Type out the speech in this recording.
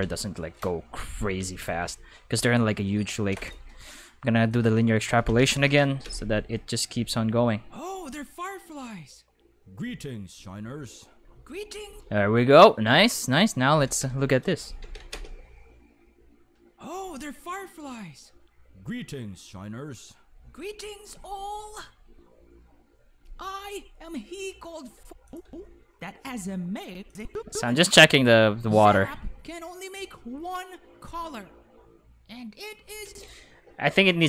it doesn't like go crazy fast because they're in like a huge lake. I'm gonna do the linear extrapolation again so that it just keeps on going. Oh, they're fireflies. Greetings, shiners. Greetings. There we go. Nice, nice. Now let's look at this. Oh, they're fireflies. Greetings, shiners. Greetings, all. I am he called that as a male. So I'm just checking the water. Can only make one color, and it is. I think it needs